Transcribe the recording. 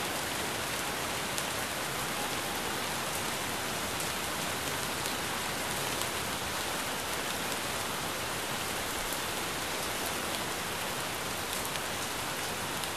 (no speech)